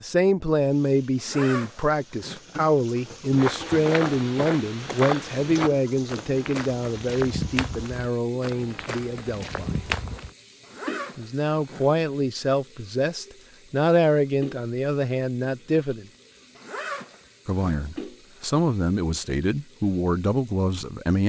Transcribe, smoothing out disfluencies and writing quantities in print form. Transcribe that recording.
The same plan may be seen practiced hourly in the Strand in London, whence heavy wagons are taken down a very steep and narrow lane to the Adelphi. He is now quietly self-possessed, not arrogant, on the other hand, not diffident. Of iron. Some of them, it was stated, who wore double gloves of MAN